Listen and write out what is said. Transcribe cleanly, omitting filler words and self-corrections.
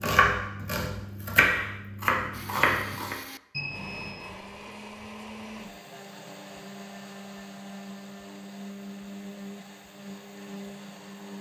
(no speech)